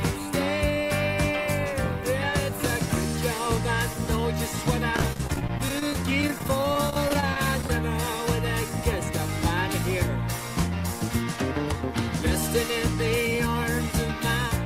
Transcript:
(no speech)